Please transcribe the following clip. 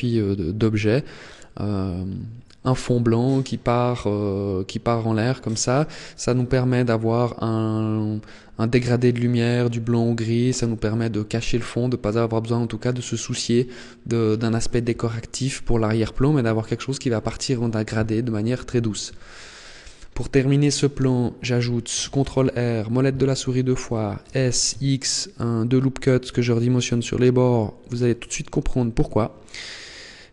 d'objets. Un fond blanc qui part en l'air comme ça nous permet d'avoir un dégradé de lumière du blanc au gris, ça nous permet de cacher le fond, de pas avoir besoin en tout cas de se soucier d'un aspect décoratif pour l'arrière-plan, mais d'avoir quelque chose qui va partir en dégradé de manière très douce. Pour terminer ce plan, j'ajoute CTRL-R, molette de la souris 2 fois, S, X, 2 loop cuts que je redimensionne sur les bords, vous allez tout de suite comprendre pourquoi.